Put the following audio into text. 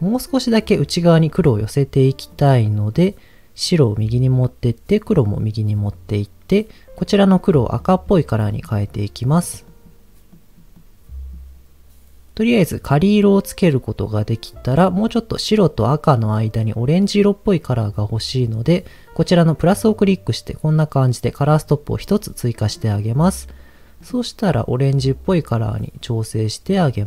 もう少しだけ内側に黒を寄せていきたいので、白を右に持っていって、黒も右に持っていって、こちらの黒を赤っぽいカラーに変えていきます。とりあえず仮色をつけることができたら、もうちょっと白と赤の間にオレンジ色っぽいカラーが欲しいので、こちらのプラスをクリックしてこんな感じでカラーストップを1つ追加してあげます。そうしたらオレンジっぽいカラーに調整してあげます。